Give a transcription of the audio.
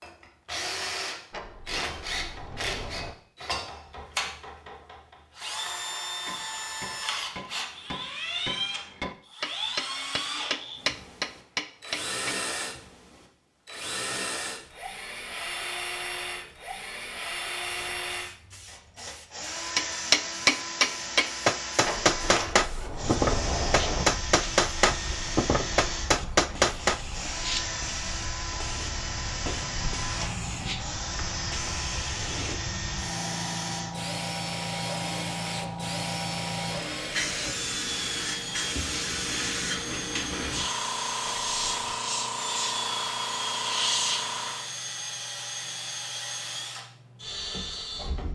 (no speech)